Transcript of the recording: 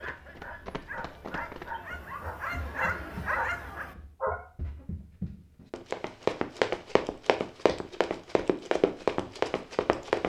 (no speech)